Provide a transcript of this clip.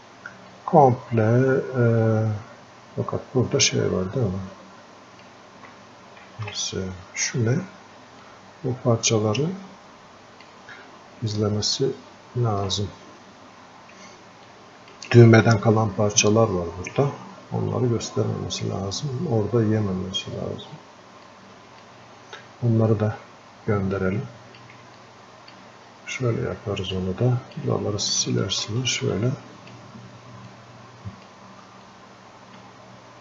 komple fakat burada şey var değil mi? Neyse, şu ne? Bu parçaları izlemesi lazım. Düğmeden kalan parçalar var burada. Onları göstermemesi lazım. Orada yememesi lazım. Onları da gönderelim. Şöyle yaparız onu da. Buraları silersiniz şöyle.